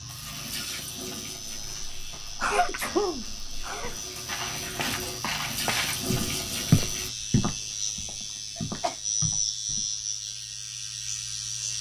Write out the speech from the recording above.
(no speech)